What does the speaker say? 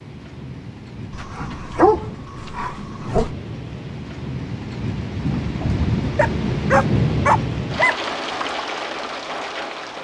(no speech)